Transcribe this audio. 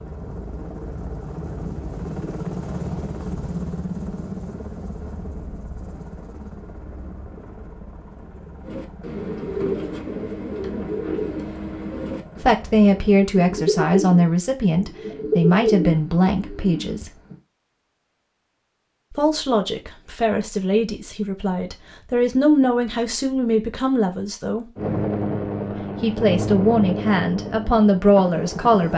Fact they appear to exercise on their recipient, they might have been blank pages. False logic, fairest of ladies, he replied. There is no knowing how soon we may become lovers, though. He placed a warning hand upon the brawler's collarbone.